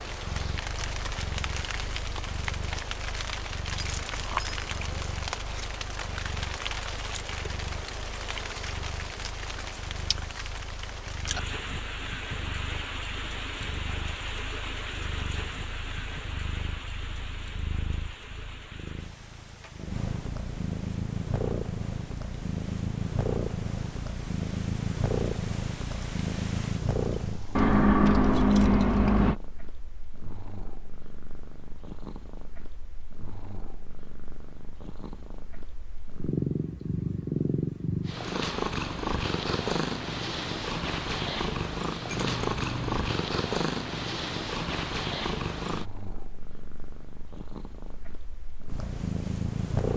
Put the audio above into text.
(no speech)